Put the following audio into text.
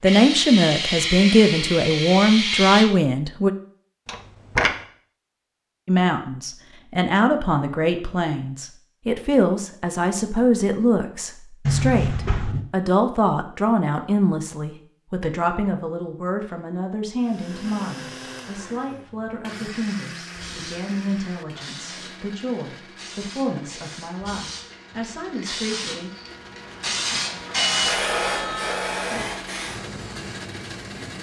The name Chinook has been given to a warm, dry wind which mountains and out upon the Great Plains. It feels, as I suppose it looks, straight, a dull thought drawn out endlessly, with the dropping of a little word from another's hand into mine, a slight flutter of the fingers, began the intelligence, the joy, the fullness of my life. As Simon Street